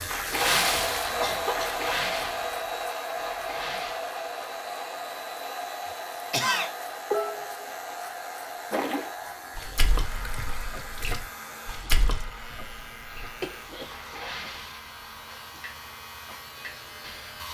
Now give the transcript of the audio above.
(no speech)